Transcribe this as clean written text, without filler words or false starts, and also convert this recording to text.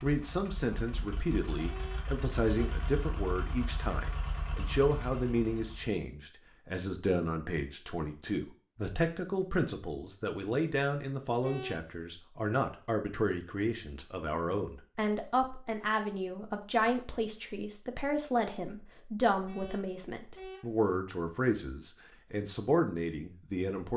Read some sentence repeatedly, emphasizing a different word each time, and show how the meaning is changed, as is done on page 22. The technical principles that we lay down in the following chapters are not arbitrary creations of our own. And up an avenue of giant place trees the Paris led him, dumb with amazement. Words or phrases, and subordinating the unimportant